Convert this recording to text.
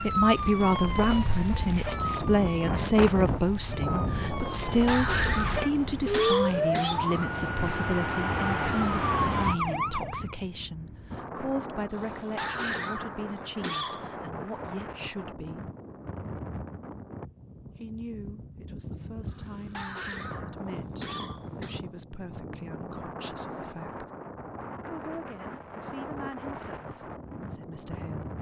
It might be rather rampant in its display and savour of boasting, but still they seemed to defy the old limits of possibility in a kind of fine intoxication, caused by the recollection of what had been achieved and what yet should be. He knew it was the first time their hands had met, though she was perfectly unconscious of the fact. "We'll go again and see the man himself," said Mr. Hale.